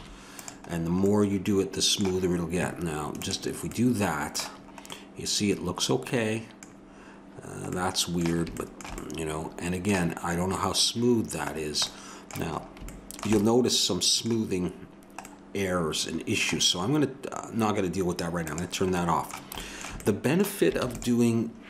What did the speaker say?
And the more you do it, the smoother it'll get. Now, just if we do that, you see it looks okay. That's weird, but you know, and again, I don't know how smooth that is. Now, you'll notice some smoothing errors and issues, so I'm not going to deal with that right now. I'm going to turn that off. The benefit of doing